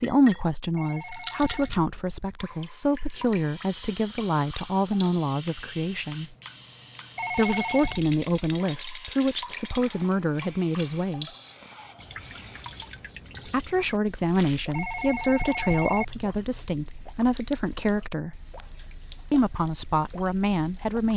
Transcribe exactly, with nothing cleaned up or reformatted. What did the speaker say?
The only question was how to account for a spectacle so peculiar as to give the lie to all the known laws of creation. There was a forking in the open list through which the supposed murderer had made his way. After a short examination, he observed a trail altogether distinct and of a different character. He came upon a spot where a man had remained